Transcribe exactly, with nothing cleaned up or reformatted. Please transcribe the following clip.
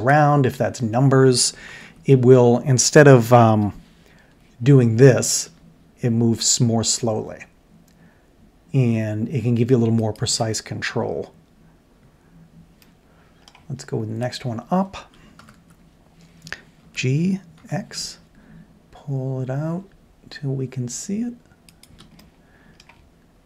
around, if that's numbers, it will, instead of um, doing this, it moves more slowly. And it can give you a little more precise control. Let's go with the next one up. G, X, pull it out till we can see it.